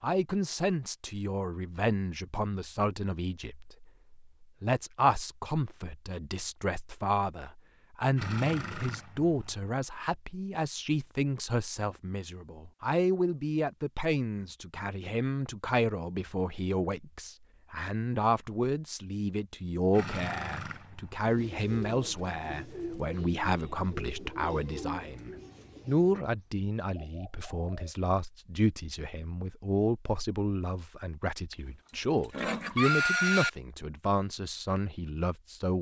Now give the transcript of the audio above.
I consent to your revenge upon the Sultan of Egypt. Let us comfort a distressed father, and make his daughter as happy as she thinks herself miserable. I will be at the pains to carry him to Cairo before he awakes, and afterwards leave it to your care to carry him elsewhere when we have accomplished our design." Nur ad-Din Ali performed his last duty to him with all possible love and gratitude. In short, he omitted nothing to advance a son he loved so